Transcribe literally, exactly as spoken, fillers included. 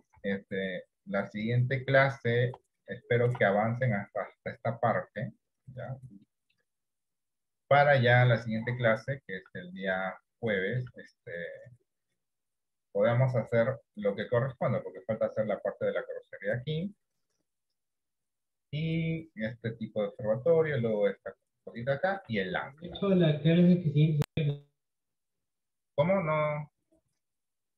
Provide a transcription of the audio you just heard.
Este, la siguiente clase, espero que avancen hasta, hasta esta parte, ¿ya? Para ya la siguiente clase, que es el día jueves, este, podamos hacer lo que corresponda, porque falta hacer la parte de la carrocería aquí. Y este tipo de observatorio, luego esta cosita acá, y el ancla. ¿Cómo no?